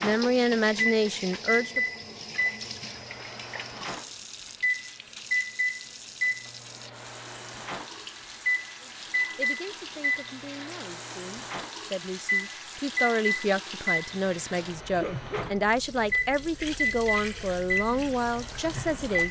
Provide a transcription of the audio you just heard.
Memory and imagination urged the... They begin to think of being married soon, said Lucy, too thoroughly preoccupied to notice Maggie's joke. And I should like everything to go on for a long while, just as it is,